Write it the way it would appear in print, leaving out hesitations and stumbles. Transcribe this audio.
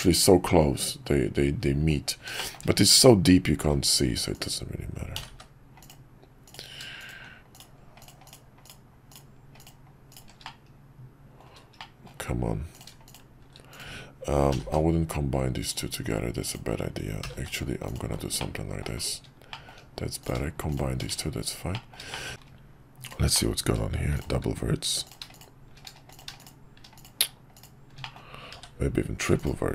actually so close they meet, but it's so deep you can't see, so it doesn't really matter. Come on. I wouldn't combine these two together. That's a bad idea. Actually, I'm gonna do something like this. That's better. Combine these two. That's fine. Let's see what's going on here. Double verts. Maybe even triple verts.